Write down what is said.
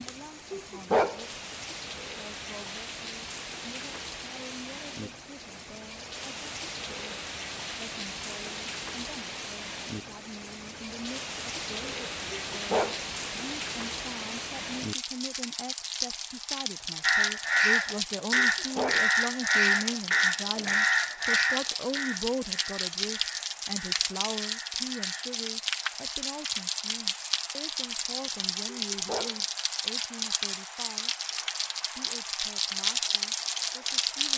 belong to conversation where progresses, even while narratives rebel, adjust slowly, taking place and then suddenly in the midst of gratitude or deep and sounds that make me commit an act just decided my fate. This was their only choice as long as they remained in silence, so Scott's only boat had got adrift, and his flour, tea and sugar had been all consumed. Everything falls on January the 8th, 1835. B.H. Peck's master, Dr. Stephen